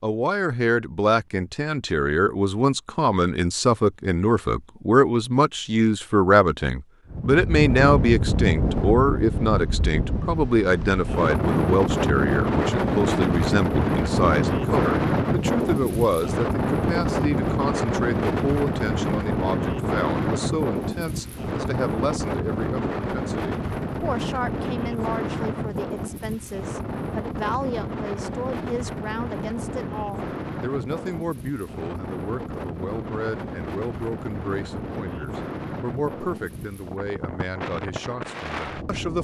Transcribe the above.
A wire-haired black and tan terrier was once common in Suffolk and Norfolk, where it was much used for rabbiting, but it may now be extinct, or, if not extinct, probably identified with a Welsh Terrier, which it closely resembled in size and color. The truth of it was that the capacity to concentrate the whole attention on the object found was so intense as to have lessened every other propensity. Poor Sharp came in largely for the expenses, but valiantly stood his ground against it all. There was nothing more beautiful than the work of a well-bred and well-broken brace of pointers, or more perfect than the way a man got his shots from them.